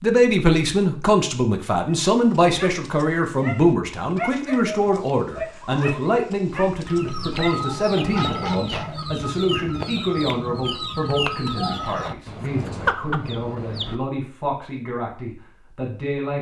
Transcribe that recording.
The baby policeman, Constable McFadden, summoned by special courier from Boomerstown, quickly restored order and with lightning promptitude proposed the 17th of the month as a solution equally honourable for both contending parties. I couldn't get over that bloody foxy Garacti, that daylight